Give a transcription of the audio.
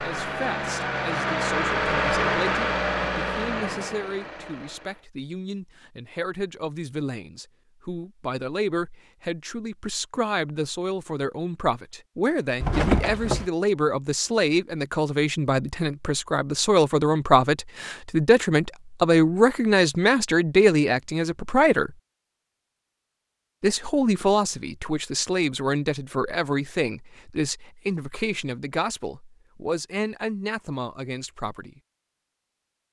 As fast as the social class escalated, it became necessary to respect the union and heritage of these villeins, who, by their labor, had truly prescribed the soil for their own profit. Where, then, did we ever see the labor of the slave and the cultivation by the tenant prescribe the soil for their own profit, to the detriment of a recognized master daily acting as a proprietor? This holy philosophy, to which the slaves were indebted for everything, this invocation of the gospel, was an anathema against property.